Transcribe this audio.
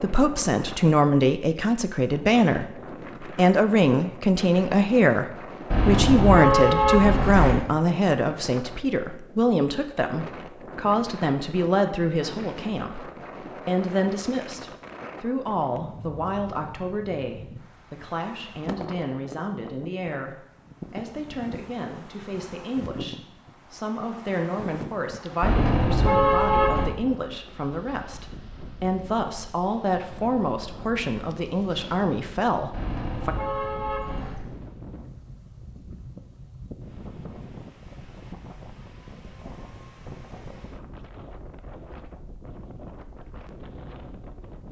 The Pope sent to Normandy a consecrated banner, and a ring containing a hair, which he warranted to have grown on the head of St. Peter. William took them, caused them to be led through his whole camp, and then dismissed. Through all the wild October day, the clash and din resounded in the air. As they turned again to face the English, some of their Norman horse divided the pursuing body of the English from the rest, and thus all that foremost portion of the English army fell.